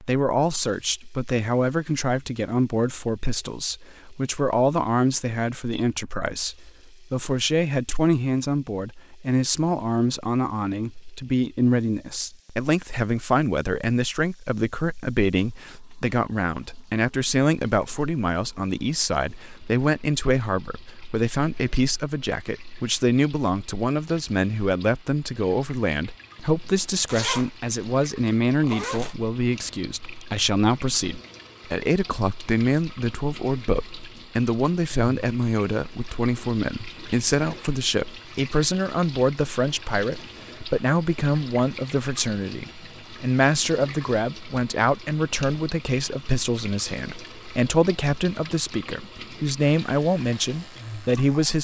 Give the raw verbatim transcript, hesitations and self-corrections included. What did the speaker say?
They were all searched, but they however contrived to get on board four pistols, which were all the arms they had for the enterprise. Le Forget had twenty hands on board, and his small arms on the awning to be in readiness. At length, having fine weather, and the strength of the current abating, they got round, and after sailing about forty miles on the east side, they went into a harbour, where they found a piece of a jacket, which they knew belonged to one of those men who had left them to go overland. Hope this discretion, as it was in a manner needful, will be excused. I shall now proceed. At eight o'clock they manned the twelve-oared boat, and the one they found at Mayotta with twenty-four men, and set out for the ship. A prisoner on board the French pirate, but now become one of the fraternity, and master of the Greb, went out and returned with a case of pistols in his hand, and told the captain of the Speaker, whose name I won't mention, that he was his